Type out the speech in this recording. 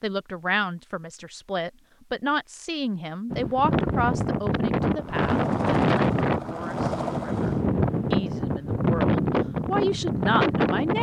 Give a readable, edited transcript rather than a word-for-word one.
They looked around for Mr. Split, but not seeing him, they walked across the opening to the path and led through the forest to the river. Easy in the world. Why, you should not know my name.